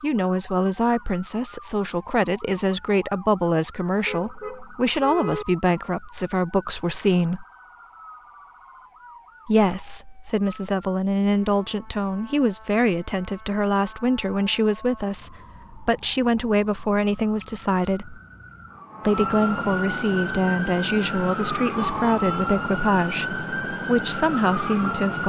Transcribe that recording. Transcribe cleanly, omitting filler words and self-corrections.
You know as well as I, Princess, that social credit is as great a bubble as commercial. We should all of us be bankrupts if our books were seen." "Yes," said Mrs. Evelyn in an indulgent tone. "He was very attentive to her last winter when she was with us, but she went away before anything was decided." Lady Glencore received, and, as usual, the street was crowded with equipages, which somehow seemed to have